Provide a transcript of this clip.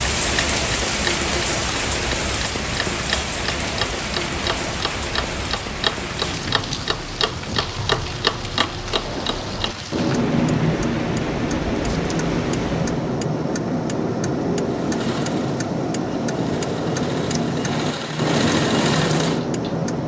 (no speech)